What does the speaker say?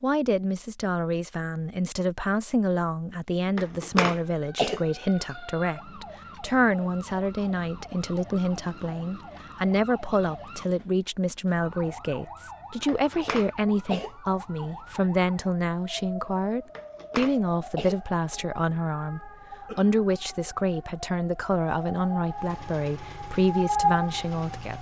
Why did Mrs. Dollery's van, instead of passing along at the end of the smaller village to Great Hintock direct, turn one Saturday night into Little Hintock Lane and never pull up till it reached Mr. Melbury's gates? "Did you ever hear anything of me from then till now?" she inquired, peeling off the bit of plaster on her arm, under which the scrape had turned the colour of an unripe blackberry previous to vanishing altogether.